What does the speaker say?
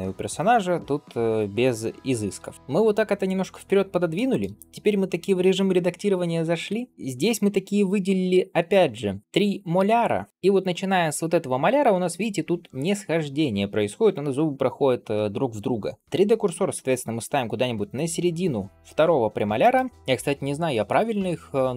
у персонажа тут без изысков. Мы вот так это немножко вперед пододвинули. Теперь мы такие в режим редактирования зашли. Здесь мы такие выделили, опять же, 3 моляра. И вот начиная с вот этого моляра у нас, видите, тут несхождение происходит, у нас зубы проходят друг в друга. 3D-курсор, соответственно, мы ставим куда-нибудь на середину второго премоляра. Я, кстати, не знаю, я правильно их